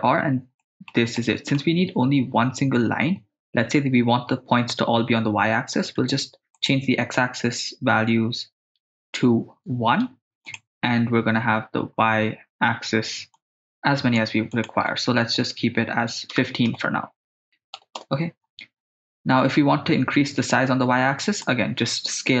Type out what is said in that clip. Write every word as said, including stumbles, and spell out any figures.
or, and this is it. Since we need only one single line, let's say that we want the points to all be on the y-axis, we'll just change the x-axis values to one, and we're going to have the y-axis as many as we require. So let's just keep it as fifteen for now. Okay. Now, if we want to increase the size on the y-axis, again, just scale